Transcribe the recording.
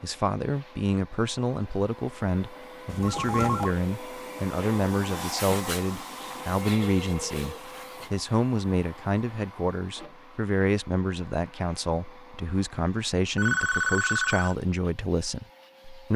his father being a personal and political friend of Mr. Van Buren and other members of the celebrated Albany Regency. His home was made a kind of headquarters for various members of that council, to whose conversation the precocious child enjoyed to listen.